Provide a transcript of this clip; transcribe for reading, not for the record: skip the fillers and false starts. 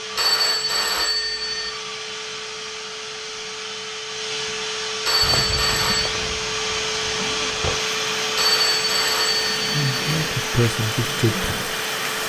This person just took